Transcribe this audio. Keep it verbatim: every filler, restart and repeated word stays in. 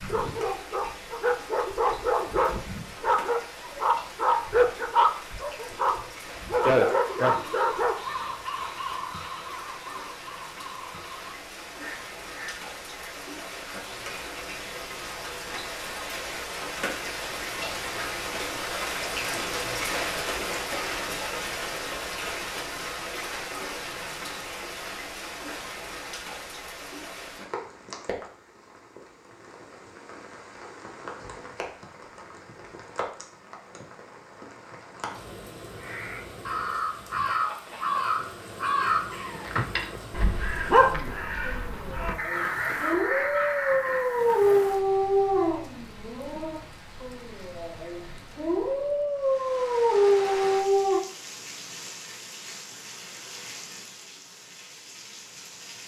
Gel, gel.